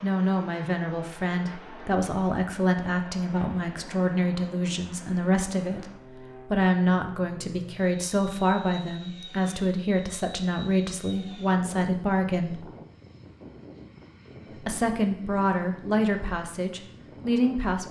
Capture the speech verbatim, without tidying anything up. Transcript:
No, no, my venerable friend. That was all excellent acting about my extraordinary delusions and the rest of it. But I am not going to be carried so far by them as to adhere to such an outrageously one-sided bargain. A second, broader, lighter passage, leading past